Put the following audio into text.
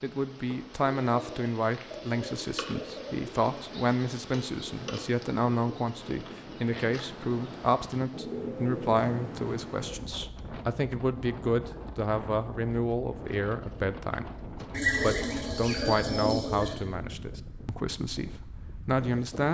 It would be time enough to invite Leng's assistance, he thought, when Mrs. Bensusan, as yet an unknown quantity in the case, proved obstinate in replying to his questions. I think it would be good to have a renewal of air at bedtime, but don't quite know how to manage this on Christmas Eve. Now do you understand?